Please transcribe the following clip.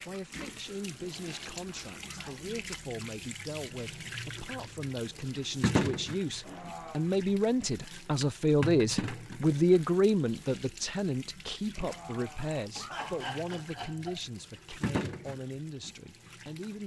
By affixing business contracts, the waterfall may be dealt with apart from those conditions to its use, and may be rented, as a field is, with the agreement that the tenant keep up the repairs, but one of the conditions for carrying on an industry, and even